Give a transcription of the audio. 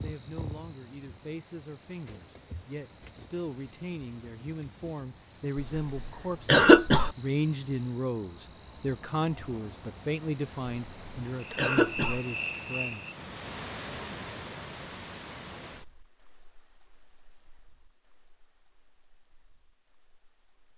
They have no longer either faces or fingers, yet still retaining their human form, they resemble corpses ranged in rows, their contours but faintly defined under a kind of reddish shroud.